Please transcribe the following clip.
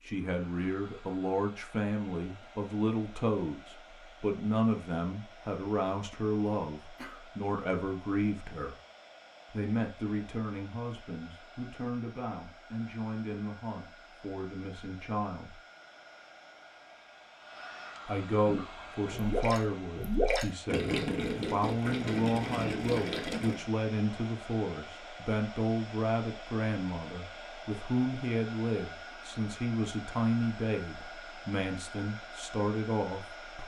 She had reared a large family of little toads, but none of them had aroused her love, nor ever grieved her. They met the returning husbands, who turned about and joined in the hunt for the missing child. "I go for some firewood," he said, following the rawhide rope which led into the forest. Bent old rabbit grandmother, with whom he had lived since he was a tiny babe, Manston started off